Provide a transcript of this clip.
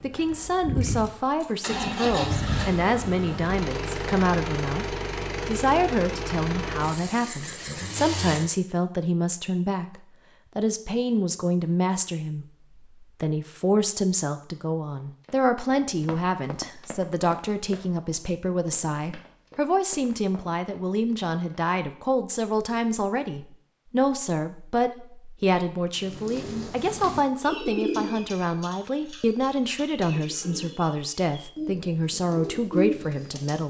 The king's son, who saw 5 or 6 pearls and as many diamonds come out of her mouth, desired her to tell him how that happened. Sometimes he felt that he must turn back, that his pain was going to master him. Then he forced himself to go on. "There are plenty who haven't," said the doctor, taking up his paper with a sigh. Her voice seemed to imply that William John had died of cold several times already. "No, sir, but," he added more cheerfully, "I guess I'll find something if I hunt around lively." He had not intruded on her since her father's death, thinking her sorrow too great for him to meddle